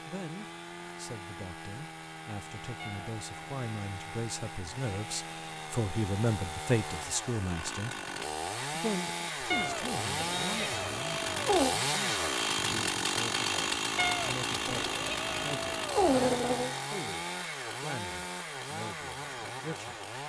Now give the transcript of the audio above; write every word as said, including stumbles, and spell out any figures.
"Then," said the doctor, after taking a dose of quinine to brace up his nerves, for he remembered the fate of the schoolmaster, "then please tell me why I am... Oh! Holy, Landon, Noble, Richard,